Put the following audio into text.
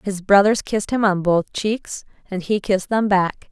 His brothers kissed him on both cheeks, and he kissed them back.